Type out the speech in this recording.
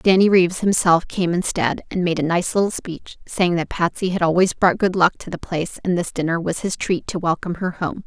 Danny Reeves himself came instead and made a nice little speech, saying that Patsy had always brought good luck to the place and this dinner was his treat to welcome her home.